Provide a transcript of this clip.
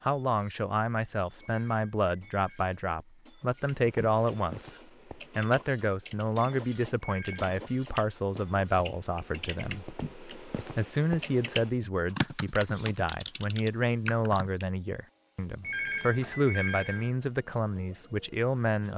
How long shall I myself spend my blood drop by drop? Let them take it all at once, and let their ghosts no longer be disappointed by a few parcels of my bowels offered to them." As soon as he had said these words, he presently died, when he had reigned no longer than a year. For he slew him by the means of the calumnies which ill men